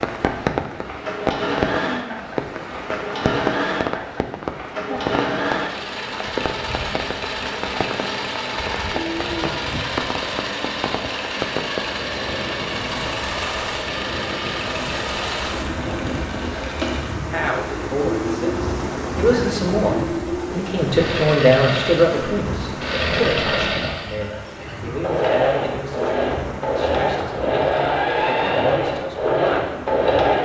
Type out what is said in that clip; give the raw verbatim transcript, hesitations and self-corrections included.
Ow, boy, he says. He listened some more. Then came tiptoeing down and stood right between us. Put a touch up near the... He leaned his body against his hand and scratched his big, thick nose to us. Why?